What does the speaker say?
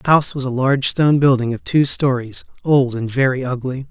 The house was a large stone building of 2 stories, old and very ugly.